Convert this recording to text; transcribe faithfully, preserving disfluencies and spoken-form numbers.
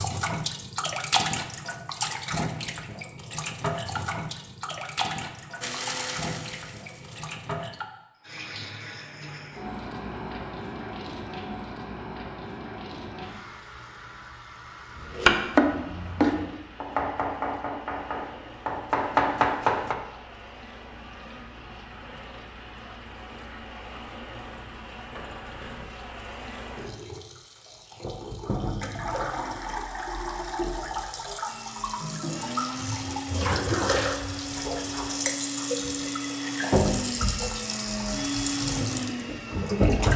(no speech)